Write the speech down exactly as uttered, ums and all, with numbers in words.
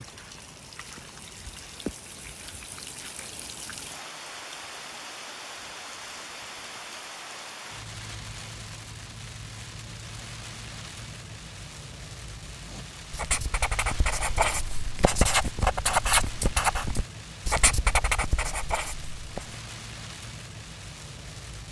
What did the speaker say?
(no speech)